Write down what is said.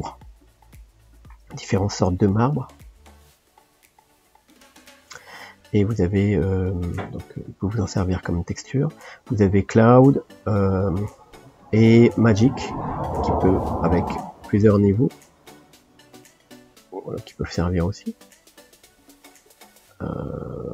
différentes sortes de marbre. Et vous avez, donc vous pouvez vous en servir comme texture. Vous avez Cloud et Magic, qui peut, avec plusieurs niveaux, voilà, qui peuvent servir aussi.